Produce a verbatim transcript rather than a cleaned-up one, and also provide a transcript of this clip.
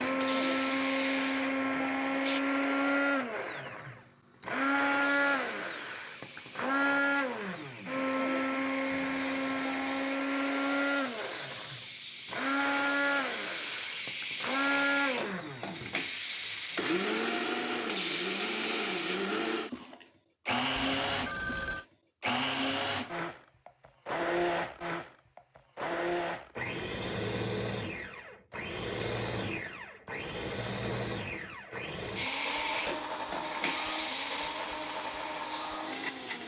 (no speech)